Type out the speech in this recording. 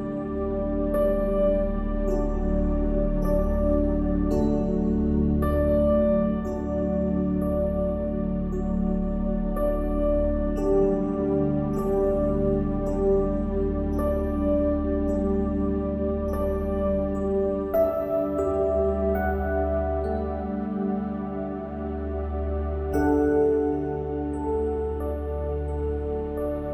(no speech)